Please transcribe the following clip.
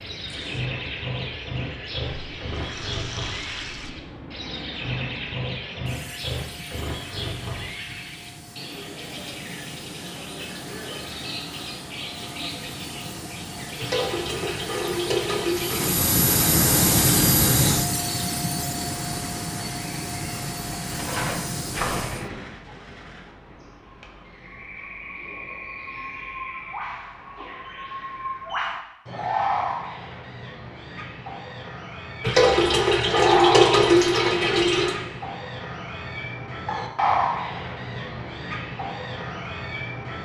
(no speech)